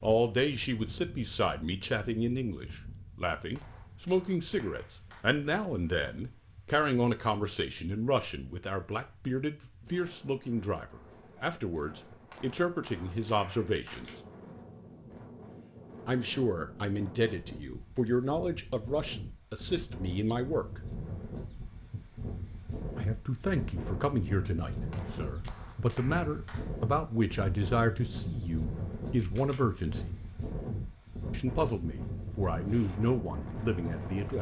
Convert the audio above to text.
All day she would sit beside me chatting in English, laughing, smoking cigarettes, and now and then carrying on a conversation in Russian with our black-bearded, fierce-looking driver, afterwards interpreting his observations. I'm sure I'm indebted to you, for your knowledge of Russian assists me in my work. I have to thank you for coming here tonight, sir, but the matter about which I desire to see you is one of urgency. It puzzled me, for I knew no one living at the address.